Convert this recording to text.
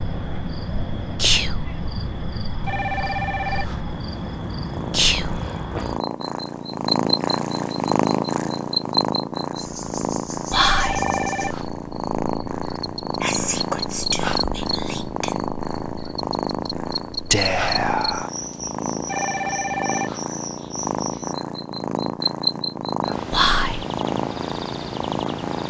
Q. Q. Why? As secrets do in Lincoln. Dare. Why?